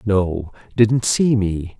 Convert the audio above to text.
No, didn't see me.